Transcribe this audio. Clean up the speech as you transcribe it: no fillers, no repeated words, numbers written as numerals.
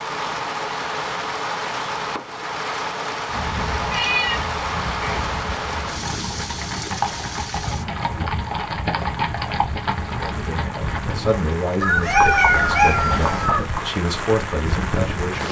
Suddenly, rising with quick, unspoken depth, she was forth by these infatuations.